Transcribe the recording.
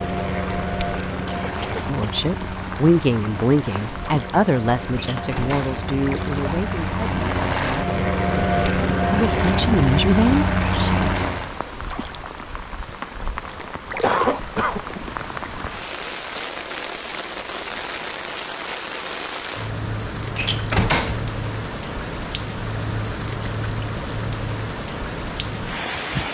His lordship, winking and blinking, as other less majestic mortals do when awakened suddenly from a sleep. You have sanctioned the measure, then?